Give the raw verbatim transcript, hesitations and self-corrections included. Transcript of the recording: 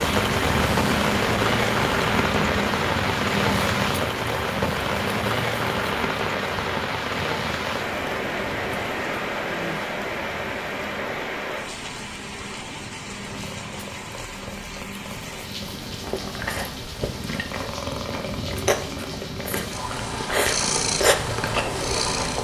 (no speech)